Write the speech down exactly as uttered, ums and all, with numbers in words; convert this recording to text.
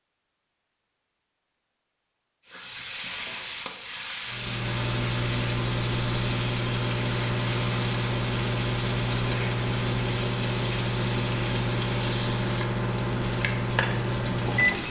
(no speech)